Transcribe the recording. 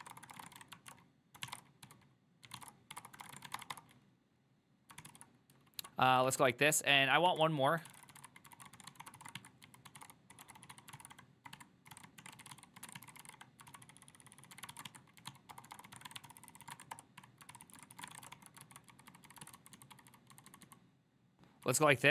Let's go like this, and I want one more. Let's go like this.